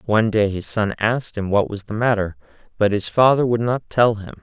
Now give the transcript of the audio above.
One day his son asked him what was the matter, but his father would not tell him.